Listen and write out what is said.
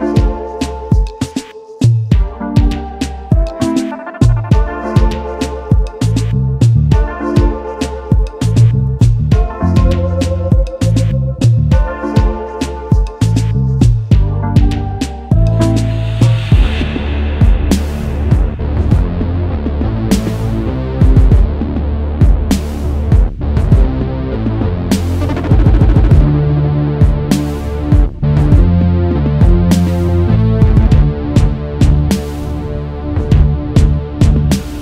(no speech)